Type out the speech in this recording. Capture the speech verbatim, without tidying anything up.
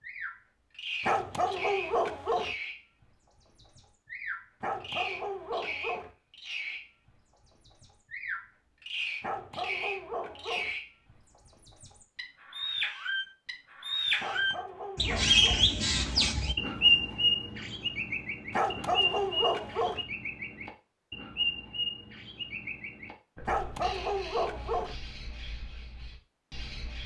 (no speech)